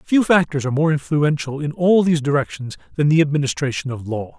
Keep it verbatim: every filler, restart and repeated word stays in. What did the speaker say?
Few factors are more influential in all these directions than the administration of law.